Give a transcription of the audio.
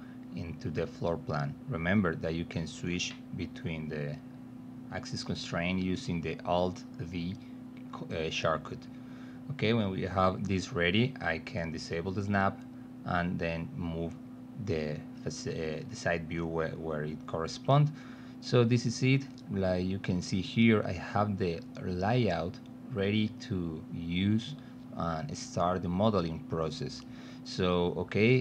into the floor plan. Remember that you can switch between the axis constraint using the Alt-V shortcut. Okay, when we have this ready, I can disable the snap and then move the side view where it corresponds. So this is it. Like you can see here, I have the layout ready to use and start the modeling process. So okay,